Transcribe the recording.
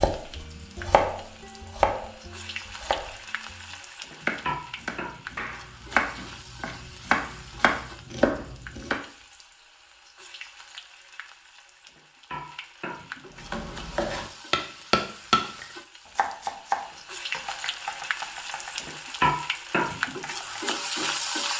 (no speech)